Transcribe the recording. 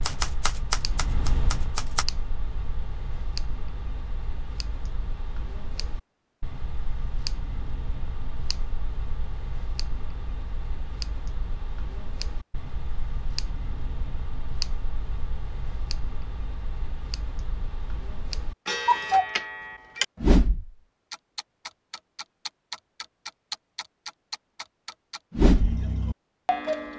(no speech)